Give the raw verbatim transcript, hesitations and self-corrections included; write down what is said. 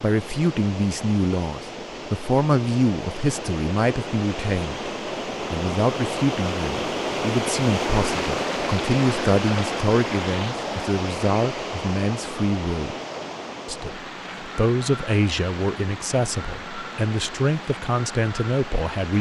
By refuting these new laws, the former view of history might have been retained, and without refuting them, it would seem impossible to continue studying historic events as a result of man's free will. Those of Asia were inaccessible, and the strength of Constantinople had